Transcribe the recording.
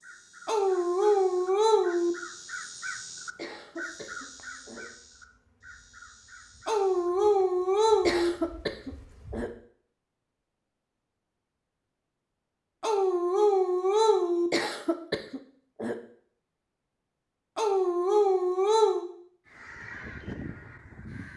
(no speech)